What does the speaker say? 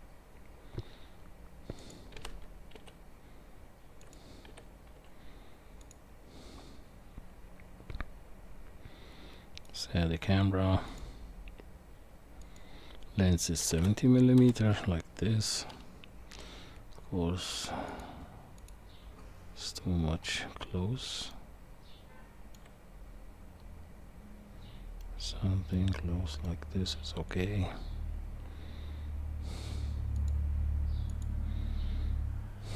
Set the camera. Lens is 70mm, like this. Of course, it's too much close. Something close like this is okay.